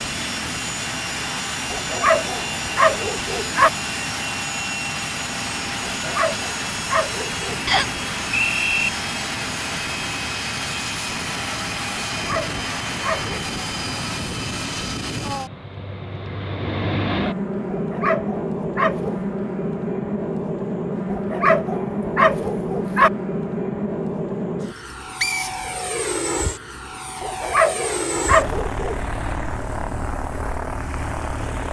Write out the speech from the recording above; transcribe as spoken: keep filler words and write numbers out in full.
(no speech)